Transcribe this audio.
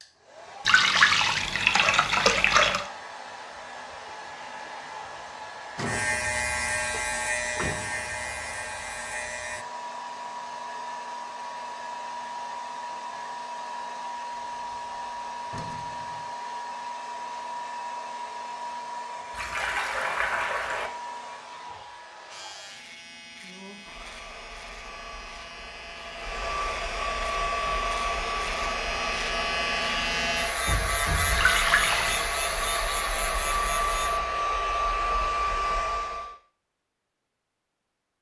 (no speech)